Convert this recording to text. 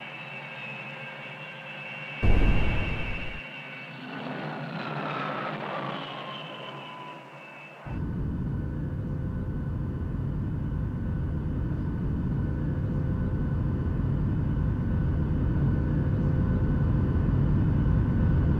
(no speech)